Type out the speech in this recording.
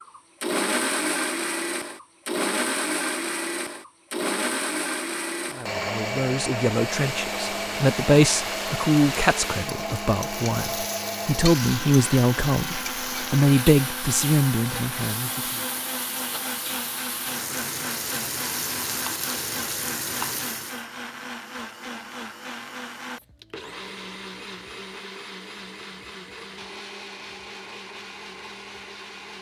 Rows of yellow trenches, and at the base a cool cat's cradle of barbed wire. He told me he was the alcalde, and then he begged to surrender into my hands.